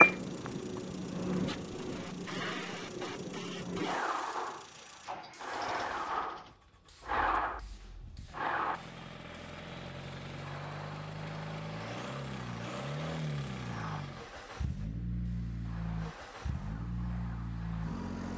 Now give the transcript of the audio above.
(no speech)